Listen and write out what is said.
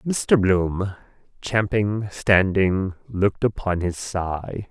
Mr. Bloom, champing, standing, looked upon his sigh.